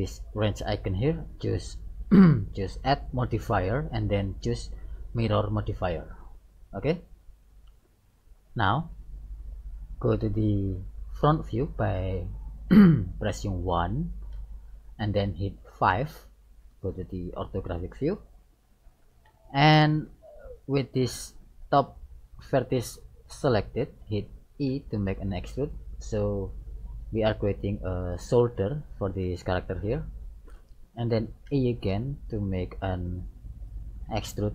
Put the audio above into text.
this range icon here, choose add modifier and then choose mirror modifier. Okay, now go to the front view by pressing 1 and then hit 5. Go to the orthographic view, and with this top vertex selected, hit E to make an extrude. So we are creating a shoulder for this character here, and then E again to make an extrude